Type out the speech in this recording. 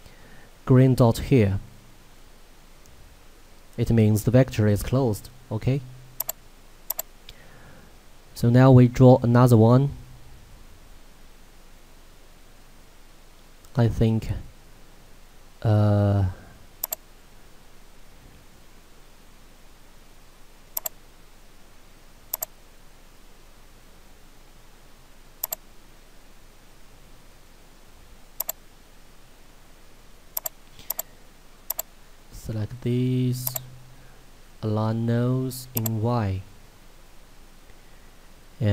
green dot here, it means the vector is closed. Okay, so now we draw another one. I think select this, align nose in Y.